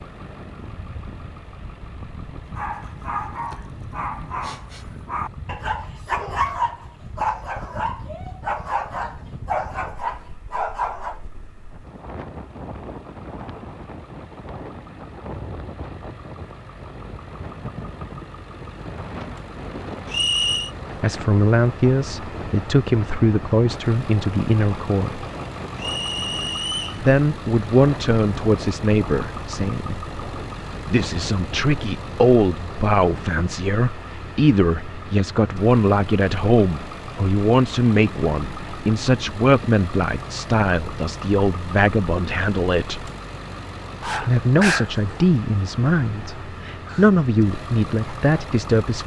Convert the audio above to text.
As for Melanthius, they took him through the cloister into the inner court. Then would one turn towards his neighbor, saying, "This is some tricky old bow fancier. Either he has got one like it at home, or he wants to make one. In such workmanlike style does the old vagabond handle it." I have no such idea in his mind. None of you need let that disturb his